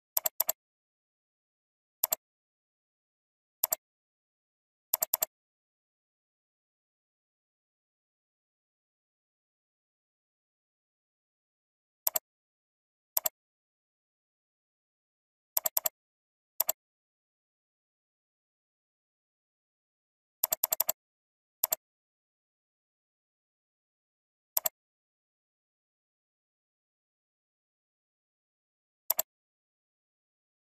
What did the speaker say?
(no speech)